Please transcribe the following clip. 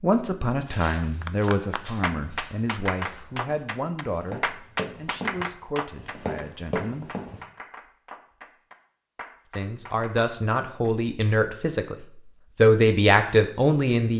Once upon a time there was a farmer and his wife who had one daughter, and she was courted by a gentleman. Things are thus not wholly inert physically, though they be active only in the